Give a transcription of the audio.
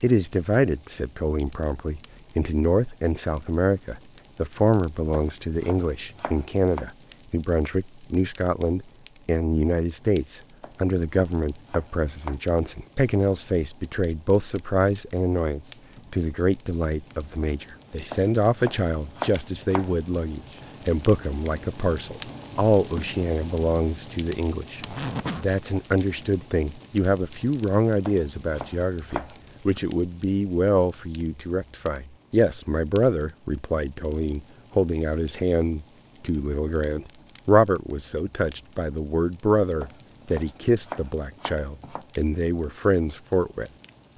"It is divided," said Colleen promptly, "into North and South America. The former belongs to the English in Canada, New Brunswick, New Scotland, and the United States, under the government of President Johnson." Paganel's face betrayed both surprise and annoyance, to the great delight of the Major. "They send off a child just as they would luggage, and book 'em like a parcel. All Oceania belongs to the English. That's an understood thing. You have a few wrong ideas about geography, which it would be well for you to rectify." "Yes, my brother," replied Colleen, holding out his hand to Little Grand. Robert was so touched by the word brother that he kissed the black child, and they were friends forthwith.